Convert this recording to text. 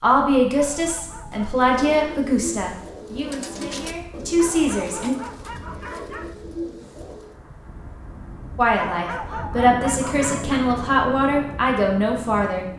Albie Augustus and Pelagia Augusta. You would stay here? The 2 Caesars. Quiet life, but up this accursed kennel of hot water, I go no farther.